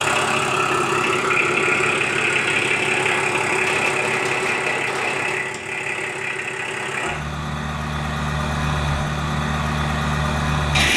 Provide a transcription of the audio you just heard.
(no speech)